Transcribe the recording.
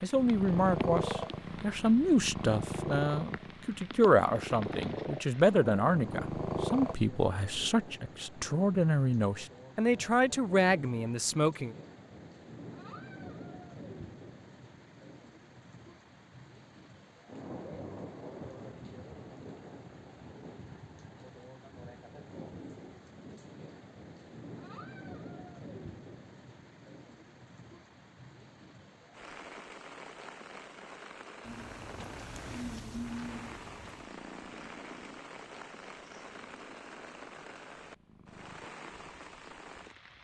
His only remark was, there's some new stuff, Cuticura or something, which is better than arnica. Some people have such extraordinary notions. And they tried to rag me in the smoking room.